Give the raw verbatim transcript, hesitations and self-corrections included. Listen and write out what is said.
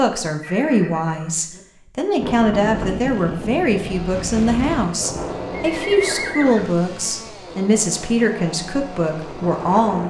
books are very wise. Then they counted up that there were very few books in the house, a few school books, and Missus Peterkin's cookbook were all.